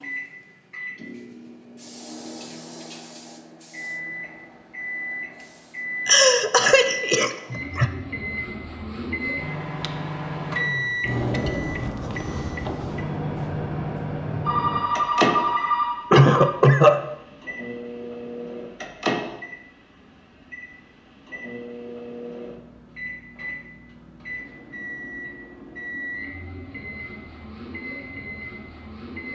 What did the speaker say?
(no speech)